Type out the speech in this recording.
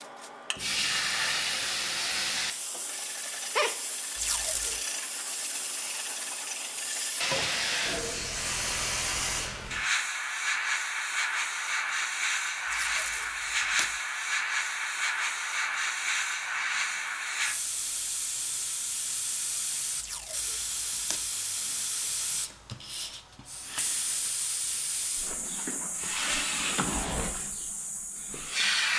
(no speech)